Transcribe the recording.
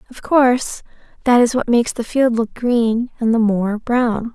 Of course, that is what makes the field look green and the moor brown.